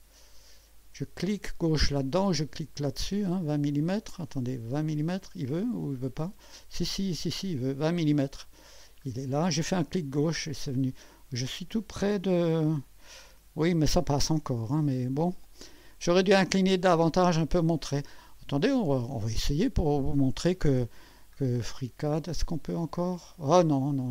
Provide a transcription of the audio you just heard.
Je clique gauche là-dedans, je clique là-dessus, hein, 20 mm, attendez, 20 mm, il veut ou il veut pas? Si, il veut, 20 mm. Il est là, j'ai fait un clic gauche et c'est venu. Je suis tout près de... Oui, mais ça passe encore, hein, mais bon. J'aurais dû incliner davantage un peu mon trait. Attendez, on va essayer pour vous montrer que FreeCAD, est-ce qu'on peut encore? Oh non, non.